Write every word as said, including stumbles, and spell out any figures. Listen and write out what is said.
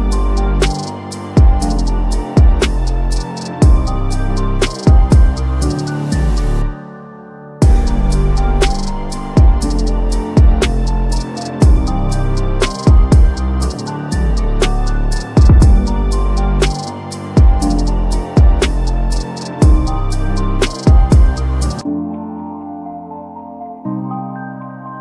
(no speech)